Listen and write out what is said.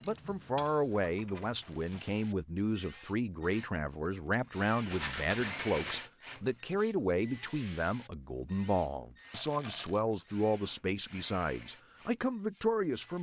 But from far away, the west wind came with news of 3 gray travelers wrapped round with battered cloaks that carried away between them a golden ball. The song swells through all the space besides. I come victorious from